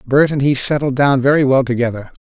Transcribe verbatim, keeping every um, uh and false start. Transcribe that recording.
Bert and he settled down very well together.